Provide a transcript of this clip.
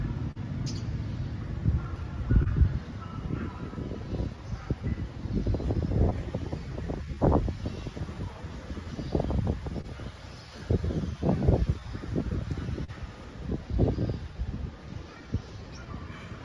(no speech)